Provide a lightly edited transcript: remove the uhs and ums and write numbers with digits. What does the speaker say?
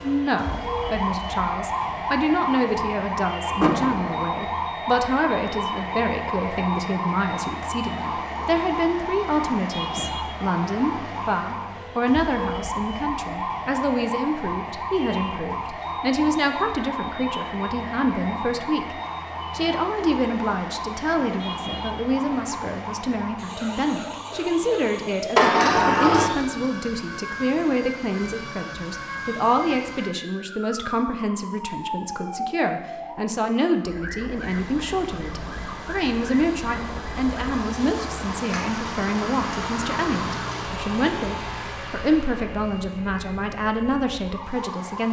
"No," admitted Charles. "I do not know that he ever does, in a general way. But, however, it is a very clear thing that he admires you exceedingly." There had been 3 alternatives: London, Bath, or another house in the country. As Louisa improved, he had improved, and he was now quite a different creature from what he had been the first week. She had already been obliged to tell Lady Russell that Louisa Musgrove was to marry Captain Benwick. She considered it as an absolutely indispensable duty to clear away the claims of creditors with all the expedition which the most comprehensive retrenchments could secure, and saw no dignity in anything short of it. The rain was a mere trifle, and Anne was most sincere in preferring a walk with Mr. Elliot. Captain Wentworth, her imperfect knowledge of the matter might add another shade of prejudice against